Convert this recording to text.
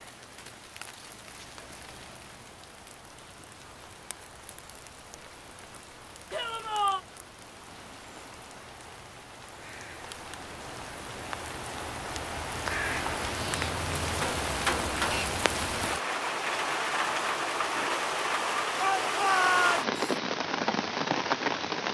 (no speech)